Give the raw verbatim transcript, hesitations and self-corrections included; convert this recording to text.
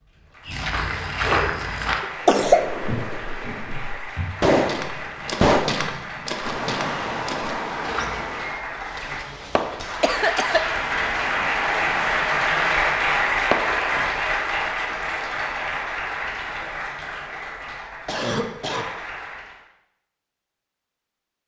(no speech)